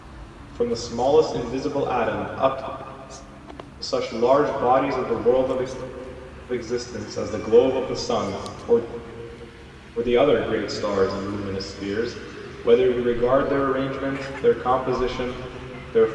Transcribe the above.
From the smallest invisible atom up to such large bodies of the world of existence as the globe of the sun, or the other great stars and luminous spheres, whether we regard their arrangement, their composition,